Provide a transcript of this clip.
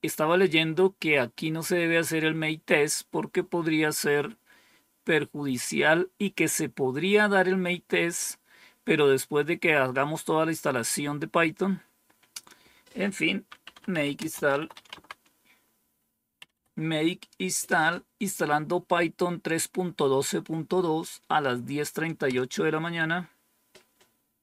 estaba leyendo que aquí no se debe hacer el make test porque podría ser perjudicial y que se podría dar el make test, pero después de que hagamos toda la instalación de Python. En fin, make install instalando Python 3.12.2 a las 10:38 de la mañana.